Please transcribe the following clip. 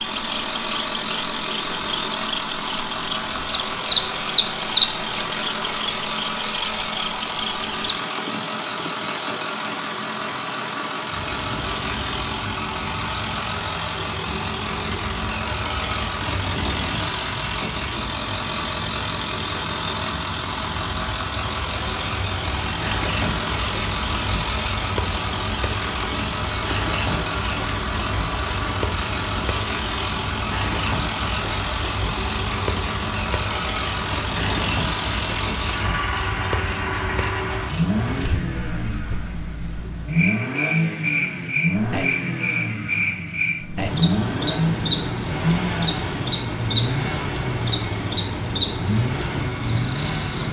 (no speech)